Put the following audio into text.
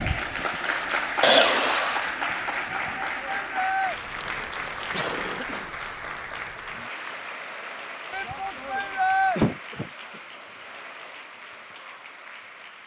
(no speech)